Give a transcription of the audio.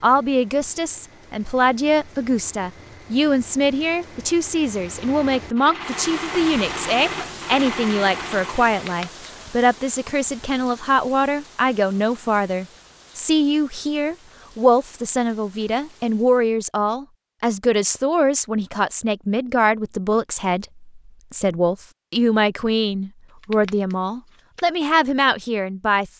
I'll be Augustus, and Pelagia Augusta. You and Smid here, the two Caesars, and we'll make the monk the chief of the eunuchs, eh? Anything you like for a quiet life. But up this accursed kennel of hot water, I go no farther. See you here, Wolf, the son of Ovida, and warriors all? As good as Thor's when he caught Snake Midgard with the bullock's head, said Wolf. You, my queen, roared the Amal. Let me have him out here, and by